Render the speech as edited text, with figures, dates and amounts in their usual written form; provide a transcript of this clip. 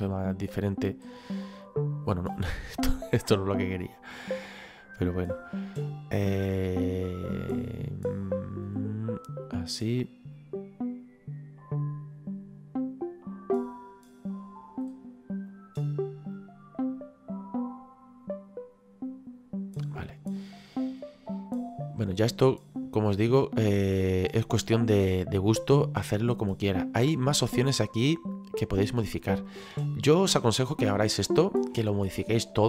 tema diferente. Bueno, no, esto no es lo que quería. Pero bueno. Así. Vale. Bueno, ya esto, como os digo, es cuestión de gusto, hacerlo como quiera. Hay más opciones aquí que podéis modificar. Yo os aconsejo que abráis esto, que lo modifiquéis todo.